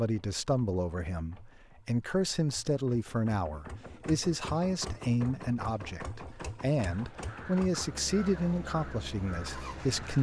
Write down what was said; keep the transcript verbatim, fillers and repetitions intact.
somebody to stumble over him and curse him steadily for an hour is his highest aim and object, and when he has succeeded in accomplishing this, his